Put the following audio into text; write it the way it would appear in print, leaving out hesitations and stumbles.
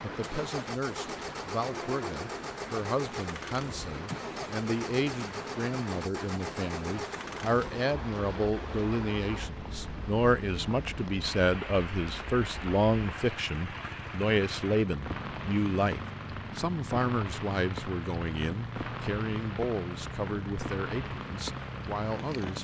But the peasant nurse, Walpurga, her husband, Hansen, and the aged grandmother in the family are admirable delineations, nor is much to be said of his first long fiction, Neues Leben, New Life. Some farmers' wives were going in, carrying bowls covered with their aprons, while others